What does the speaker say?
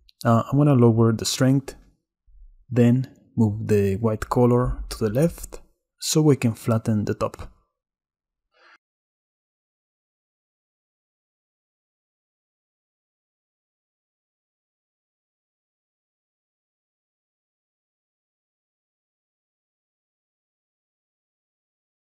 I'm going to lower the strength, then move the white color to the left so we can flatten the top.